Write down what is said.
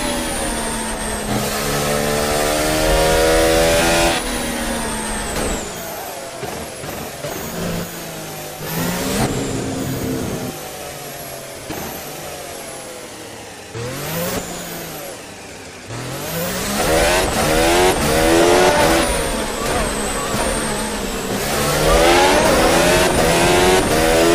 (no speech)